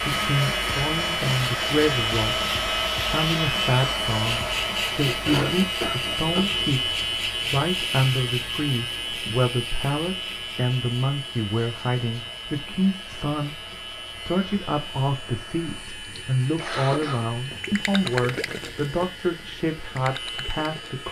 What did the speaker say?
He came crawling down the gravel walk, humming a sad song, till he reached a stone heap right under the tree where the parrot and the monkey were hiding. The king's son started up off the seat and looked all around. Homeward, the doctor's ship had passed the